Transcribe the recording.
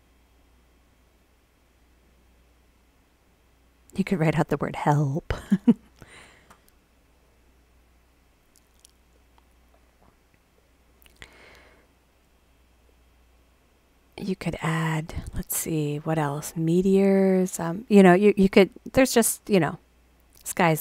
You could write out the word help. You could add, let's see, what else? Meteors. You know, you could, there's just, you know, sky's